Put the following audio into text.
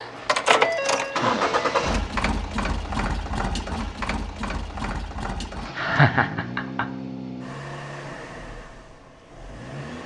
(no speech)